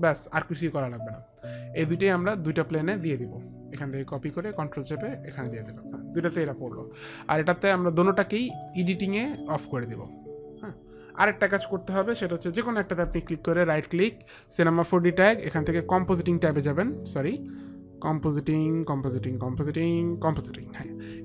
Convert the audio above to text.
ব্যাস, আর কিছুই করা লাগবে না। এই দুইটাই আমরা দুইটা প্লেনে দিয়ে দিব। এখান থেকে কপি করে কন্ট্রোল চেপে এখানে দিয়ে দিলাম। হ্যাঁ, দুইটাতে এটা পড়লো। আর এটাতে আমরা দোনোটাকেই এডিটিংয়ে অফ করে দিব। হ্যাঁ, আরেকটা কাজ করতে হবে, সেটা হচ্ছে যে কোনো একটাতে আপনি ক্লিক করে right click, cinema 4D tag, এখান থেকে কম্পোজিটিং ট্যাবে যাবেন। কম্পোজিটিং। হ্যাঁ,